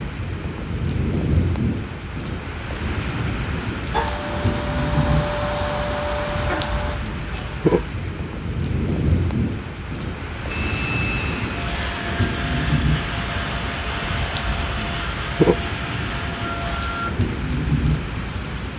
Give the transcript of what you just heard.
(no speech)